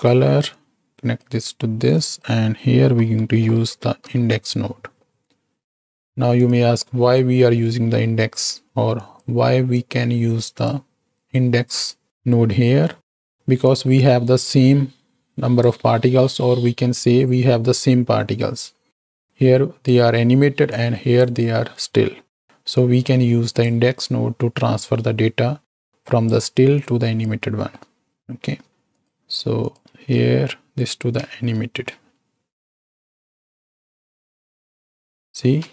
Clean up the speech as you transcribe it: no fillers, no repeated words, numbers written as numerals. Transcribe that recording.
color, connect this to this, and here we're going to use the index node. Now you may ask why we are using the index, or why we can use the index node here. Because we have the same number of particles, or we can say we have the same particles. Here they are animated and here they are still. So we can use the index node to transfer the data from the still to the animated one. Okay, so here this to the animated. See,